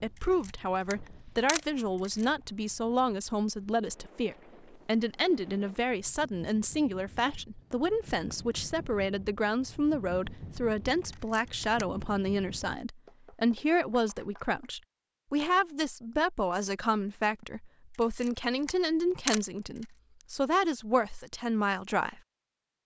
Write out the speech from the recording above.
It proved, however, that our vigil was not to be so long as Holmes had led us to fear, and it ended in a very sudden and singular fashion. The wooden fence which separated the grounds from the road threw a dense black shadow upon the inner side, and here it was that we crouched. We have this Beppo as a common factor, both in Kennington and in Kensington, so that is worth a 10-mile drive.